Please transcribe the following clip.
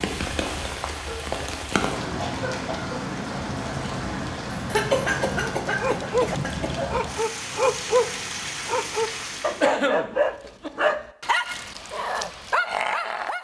(no speech)